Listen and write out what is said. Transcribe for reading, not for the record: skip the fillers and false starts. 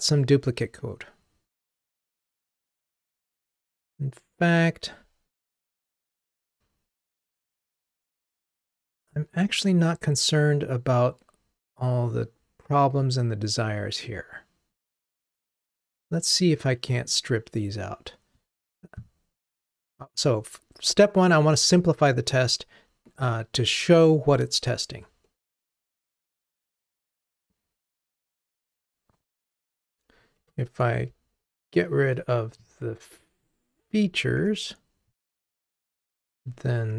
some duplicate code. In fact, I'm actually not concerned about all the problems and the desires here. Let's see if I can't strip these out. So step one, I want to simplify the test to show what it's testing. If I get rid of the features, then